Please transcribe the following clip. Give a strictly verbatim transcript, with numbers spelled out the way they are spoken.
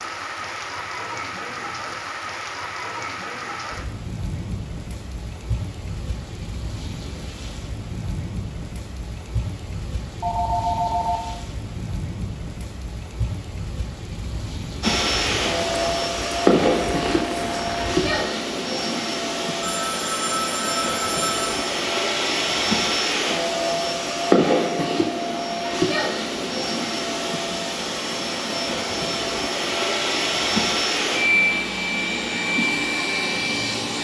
(no speech)